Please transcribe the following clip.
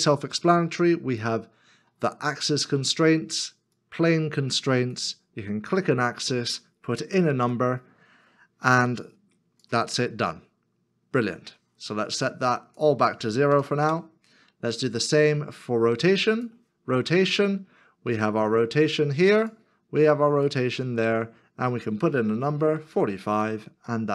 self-explanatory. We have the axis constraints, plane constraints. You can click an axis, put in a number, and that's it, done. Brilliant. So let's set that all back to 0 for now. Let's do the same for rotation. Rotation, we have our rotation here, we have our rotation there, and we can put in a number, 45, and